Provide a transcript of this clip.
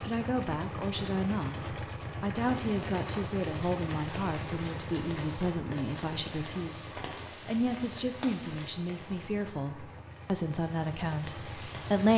Should I go back, or should I not? I doubt he has got too great a hold on my heart for me to be easy presently if I should refuse. And yet this gipsy information makes me fearful. Presence on that account. At length